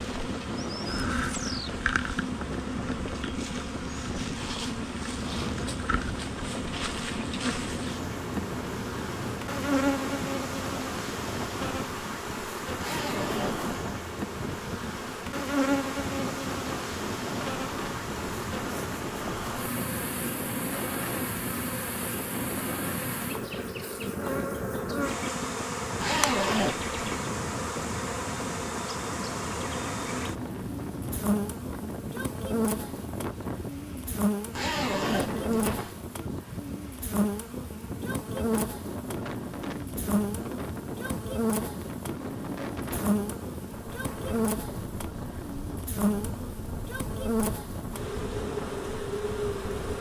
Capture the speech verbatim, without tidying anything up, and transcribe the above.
(no speech)